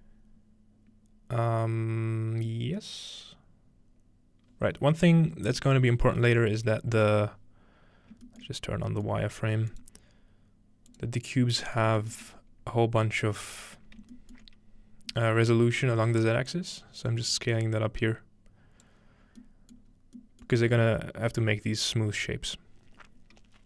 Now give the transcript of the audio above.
Yes. Right, one thing that's going to be important later is that let's just turn on the wireframe, that the cubes have a whole bunch of resolution along the z-axis. So I'm just scaling that up here, because they're gonna have to make these smooth shapes.